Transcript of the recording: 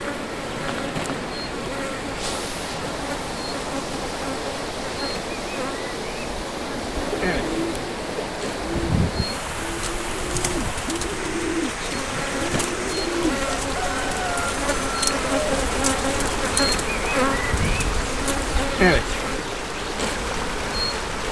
Evet.